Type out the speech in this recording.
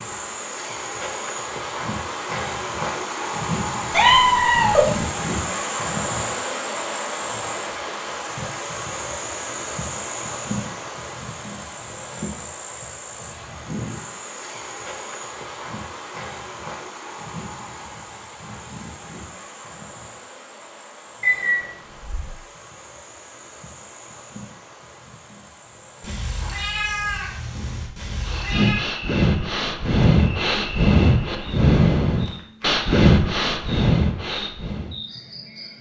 (no speech)